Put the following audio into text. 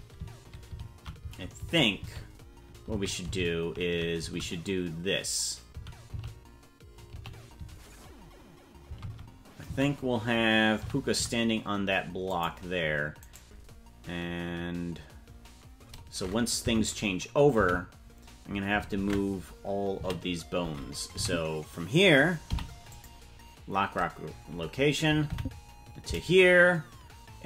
I think what we should do is we should do this. I think we'll have Puka standing on that block there. And so once things change over, I'm going to have to move all of these bones. So from here, Lock Rock location, to here,